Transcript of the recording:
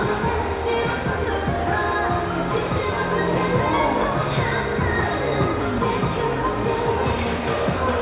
(no speech)